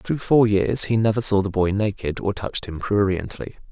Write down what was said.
Through 4 years, he never saw the boy naked or touched him pruriently.